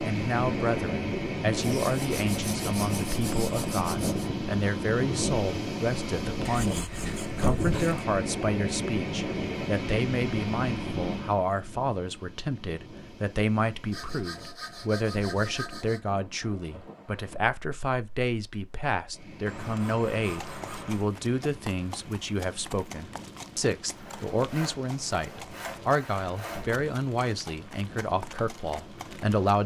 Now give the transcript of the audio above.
And now, brethren, as you are the ancients among the people of God, and their very soul resteth upon you, comfort their hearts by your speech, that they may be mindful how our fathers were tempted, that they might be proved, whether they worshipped their God truly. But if after 5 days be past, there come no aid, you will do the things which you have spoken. 6th, the Orkneys were in sight. Argyle very unwisely anchored off Kirkwall, and allowed